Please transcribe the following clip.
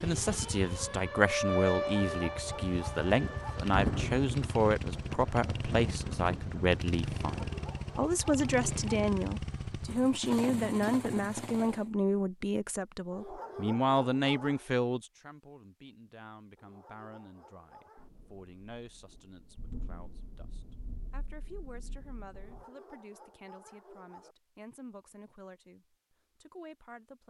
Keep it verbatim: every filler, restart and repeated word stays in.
The necessity of this digression will easily excuse the length, and I have chosen for it as proper a place as I could readily find. All this was addressed to Daniel, to whom she knew that none but masculine company would be acceptable. Meanwhile, the neighbouring fields, trampled and beaten down, become barren and dry, affording no sustenance but clouds of dust. After a few words to her mother, Philip produced the candles he had promised, and some books and a quill or two, took away part of the